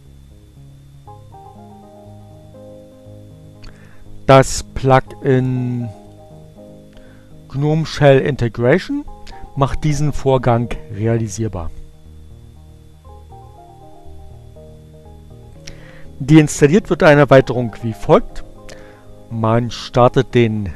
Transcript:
Das Plugin GNOME Shell Integration macht diesen Vorgang realisierbar. Deinstalliert wird eine Erweiterung wie folgt. Man startet den